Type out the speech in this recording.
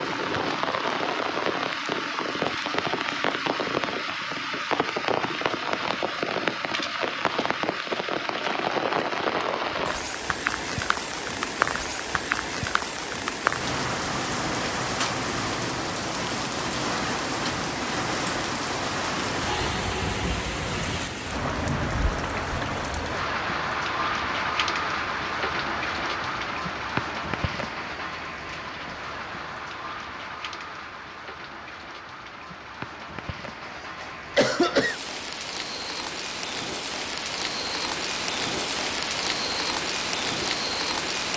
(no speech)